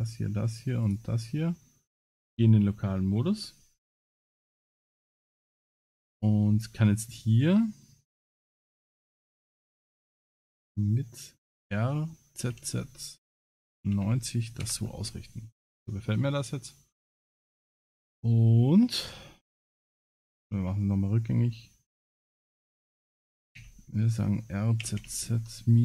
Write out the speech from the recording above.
Das hier und das hier. Gehen in den lokalen Modus. Und kann jetzt hier mit RZZ90 das so ausrichten. So gefällt mir das jetzt. Und wir machen nochmal rückgängig. Wir sagen RZZ-